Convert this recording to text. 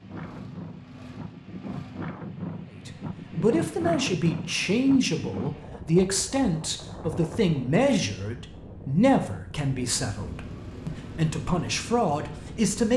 But if the measure be changeable, the extent of the thing measured never can be settled. And to punish fraud is to make